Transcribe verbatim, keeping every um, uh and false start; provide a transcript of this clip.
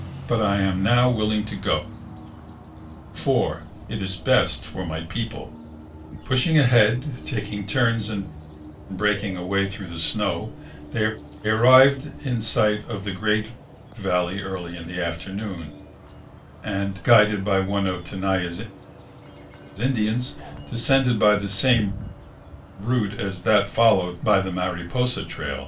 but I am now willing to go, for it is best for my people. Pushing ahead, taking turns and breaking a way through the snow, they arrived in sight of the great valley early in the afternoon, and, guided by one of Tenaya's Indians, descended by the same route as that followed by the Mariposa Trail.